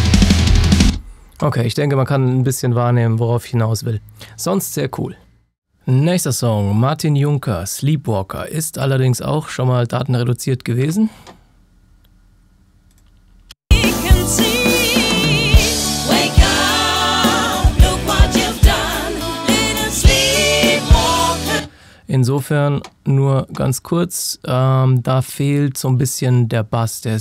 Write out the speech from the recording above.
Okay, ich denke, man kann ein bisschen wahrnehmen, worauf ich hinaus will. Sonst sehr cool. Nächster Song, Martin Juncker, Sleepwalker, ist allerdings auch schon mal datenreduziert gewesen. Insofern nur ganz kurz, da fehlt so ein bisschen der Bass, der